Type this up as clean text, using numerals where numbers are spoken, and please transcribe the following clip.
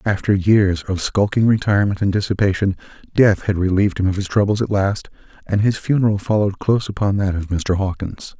After years of skulking retirement and dissipation, death had relieved him of his troubles at last, and his funeral followed close upon that of Mr. Hawkins.